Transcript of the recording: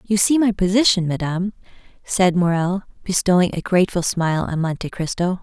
"You see my position, madame," said Morrel, bestowing a grateful smile on Monte Cristo.